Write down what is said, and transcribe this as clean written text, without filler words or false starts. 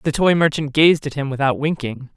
The toy merchant gazed at him without winking.